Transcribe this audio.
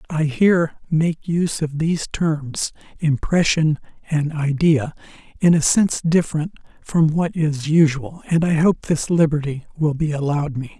I here make use of these terms, impression and idea, in a sense different from what is usual, and I hope this liberty will be allowed me.